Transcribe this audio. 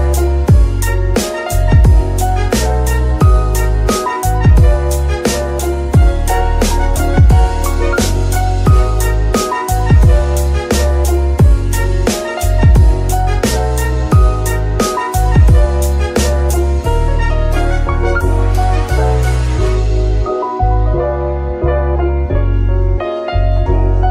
(no speech)